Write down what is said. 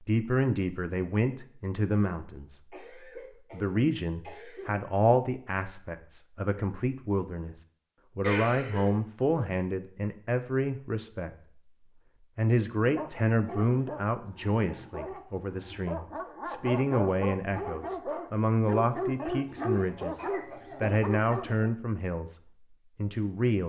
Deeper and deeper they went into the mountains. The region had all the aspects of a complete wilderness, would arrive home full-handed in every respect. And his great tenor boomed out joyously over the stream, speeding away in echoes among the lofty peaks and ridges that had now turned from hills into real